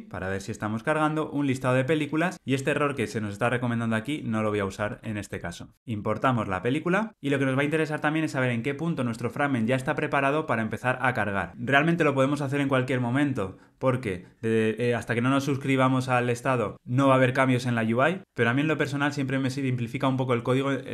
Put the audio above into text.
para ver si estamos cargando, un listado de películas y este error que se nos está recomendando aquí no lo voy a usar en este caso. Importamos la película y lo que nos va a interesar también es saber en qué punto nuestro fragment ya está preparado para empezar a cargar. Realmente lo podemos hacer en cualquier momento porque hasta que no nos suscribamos al estado no va a haber cambios en la UI, pero a mí en lo personal siempre me simplifica un poco el código